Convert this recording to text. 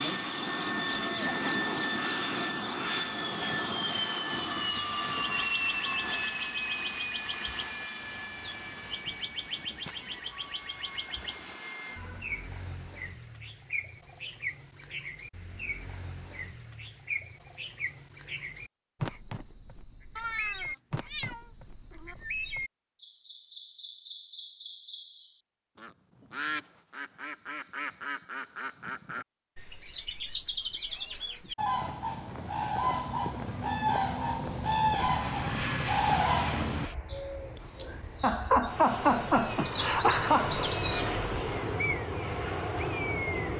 (no speech)